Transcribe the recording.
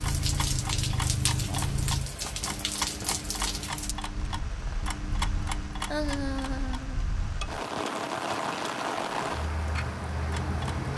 (no speech)